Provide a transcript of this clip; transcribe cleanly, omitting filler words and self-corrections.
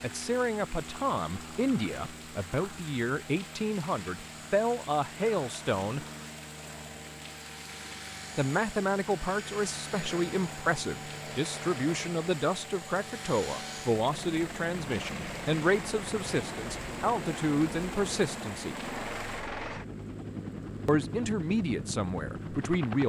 At Seringapatam, India, about the year 1800, fell a hailstone. The mathematical parts are especially impressive. Distribution of the dust of Krakatoa, velocity of transmission, and rates of subsidence, altitudes, and persistency. Or is intermediate somewhere between real